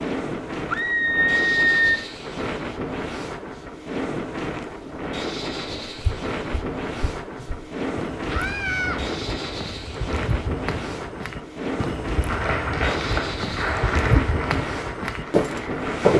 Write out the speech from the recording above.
(no speech)